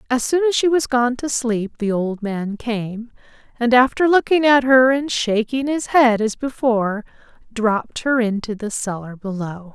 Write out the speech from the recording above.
As soon as she was gone to sleep, the old man came, and after looking at her and shaking his head as before, dropped her into the cellar below.